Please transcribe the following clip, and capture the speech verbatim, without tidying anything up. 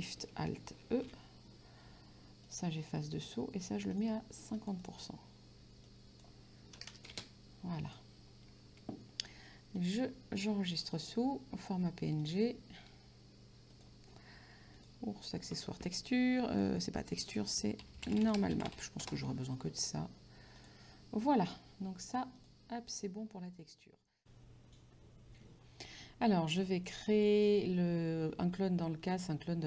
Shift Alt E. Ça j'efface dessous et ça je le mets à cinquante pour cent. Voilà. Je j'enregistre sous format P N G. Ours accessoire texture, euh, c'est pas texture, c'est normal map. Je pense que j'aurai besoin que de ça. Voilà, donc ça, hop, c'est bon pour la texture. Alors, je vais créer le, un clone dans le cas, un clone de